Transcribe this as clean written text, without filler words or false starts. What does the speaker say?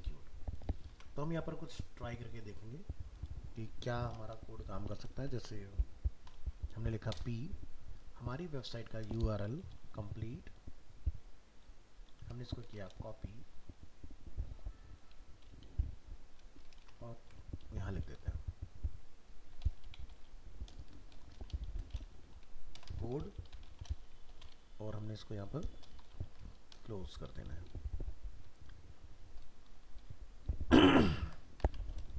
तो हम यहाँ पर कुछ ट्राई करके देखेंगे कि क्या हमारा कोड काम कर सकता है। जैसे हमने लिखा p, हमारी वेबसाइट का URL कंप्लीट, हमने इसको किया कॉपी और यहाँ लिख देते हैं कोड और हमने इसको यहाँ पर क्लोज कर देना है।